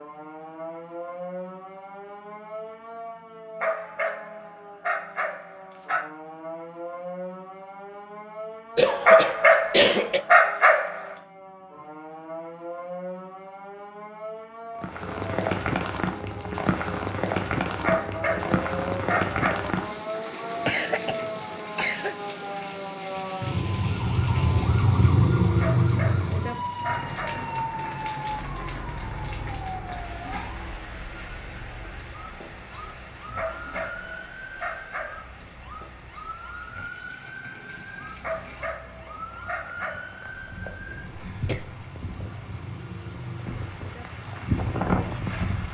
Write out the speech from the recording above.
(no speech)